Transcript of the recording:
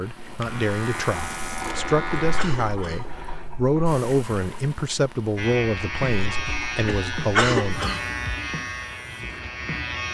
not daring to try, struck the dusty highway, rode on over an imperceptible roll of the plains, and was alone.